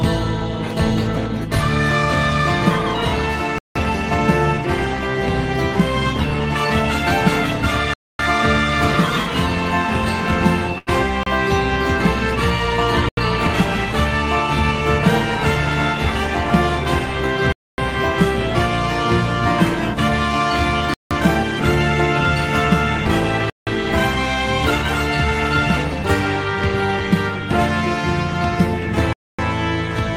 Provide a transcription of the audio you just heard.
(no speech)